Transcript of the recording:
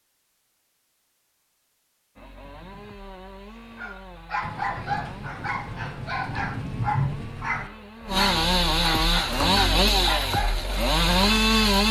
(no speech)